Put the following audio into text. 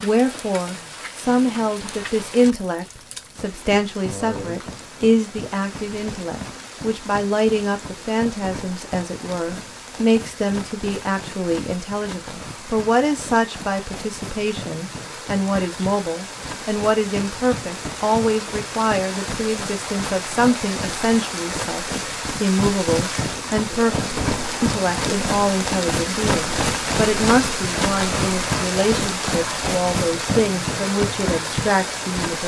Wherefore, some held that this intellect, substantially separate, is the active intellect, which by lighting up the phantasms, as it were, makes them to be actually intelligible. For what is such by participation, and what is mobile, and what is imperfect, always require the pre-existence of something essentially such, immovable, and perfect intellect in all intelligent beings. But it must be one in its relationship to all those things from which it abstracts the universe.